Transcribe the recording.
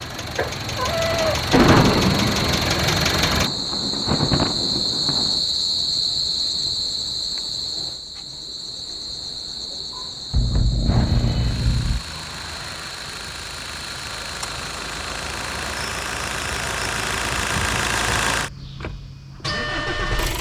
(no speech)